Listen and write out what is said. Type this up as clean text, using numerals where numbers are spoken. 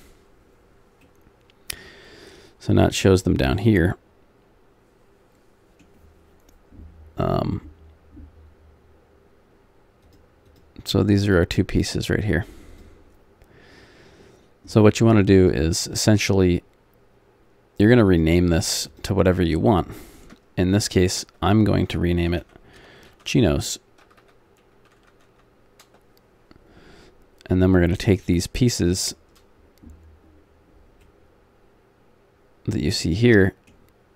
So now it shows them down here. So these are our two pieces right here. So what you want to do is essentially, you're going to rename this to whatever you want. In this case, I'm going to rename it Chinos. And then we're going to take these pieces that you see here,